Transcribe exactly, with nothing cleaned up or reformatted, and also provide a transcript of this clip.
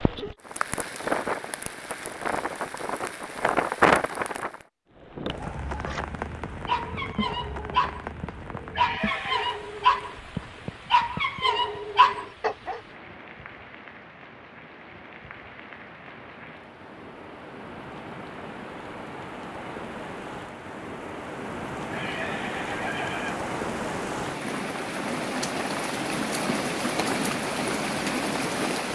(no speech)